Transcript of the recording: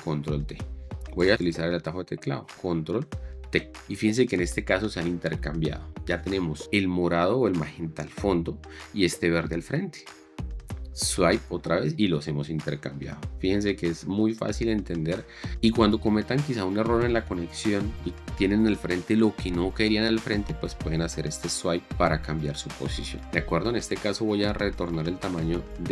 control T. Voy a utilizar el atajo de teclado, control T. Y fíjense que en este caso se han intercambiado. Ya tenemos el morado o el magenta al fondo y este verde al frente. Swipe otra vez y los hemos intercambiado. Fíjense que es muy fácil de entender, y cuando cometan quizá un error en la conexión y tienen al frente lo que no querían al frente, pues pueden hacer este swipe para cambiar su posición. De acuerdo, en este caso voy a retornar el tamaño